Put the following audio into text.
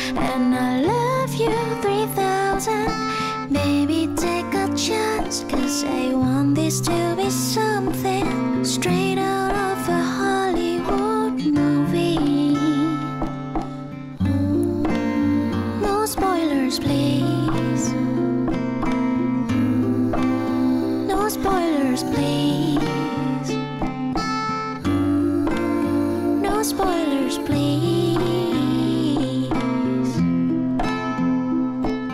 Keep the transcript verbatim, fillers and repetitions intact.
And I love you three thousand. Baby, take a chance, cause I want this to be something straight out of a Hollywood movie. No spoilers, please. No spoilers, please. No spoilers, please.